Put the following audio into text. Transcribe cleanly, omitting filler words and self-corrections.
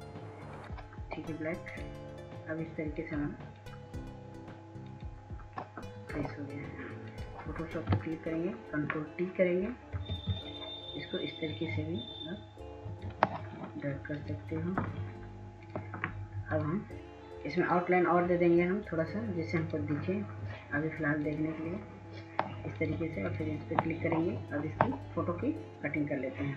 ठीक है ब्लैक। अब इस तरीके से हम ट्रेस हो गया है। फोटोशॉप पर क्लिक करेंगे, कंट्रोल टी करेंगे, इसको इस तरीके से भी आप ड्रैग कर सकते हो। अब हम इसमें आउटलाइन और दे देंगे हम थोड़ा सा, जिससे हमको दिखे अभी फ़िलहाल देखने के लिए इस तरीके से। और फिर इस पर क्लिक करेंगे। अब इसकी फ़ोटो की कटिंग कर लेते हैं।